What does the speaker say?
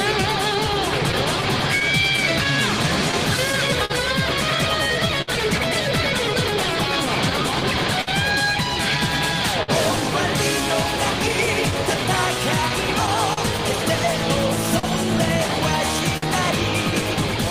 (no speech)